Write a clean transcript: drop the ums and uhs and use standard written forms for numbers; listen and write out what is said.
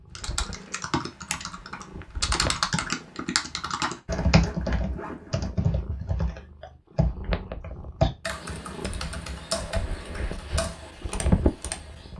(no speech)